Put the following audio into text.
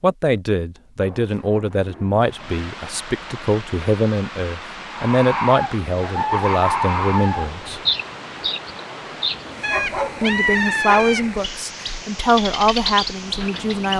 What they did in order that it might be a spectacle to heaven and earth, and that it might be held in everlasting remembrance. And to bring her flowers and books, and tell her all the happenings in the juvenile